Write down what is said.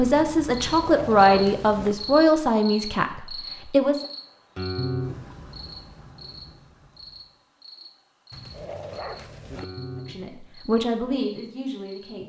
possesses a chocolate variety of this Royal Siamese cat. It was which I believe is usually the case.